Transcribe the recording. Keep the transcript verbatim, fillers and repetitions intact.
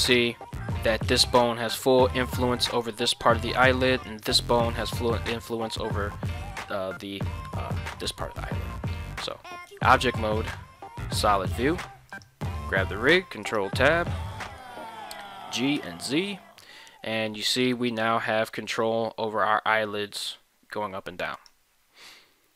see that this bone has full influence over this part of the eyelid, and this bone has full influence over uh, the uh, this part of the eyelid. So, object mode, solid view, grab the rig, control tab, G and Z, and you see we now have control over our eyelids going up and down.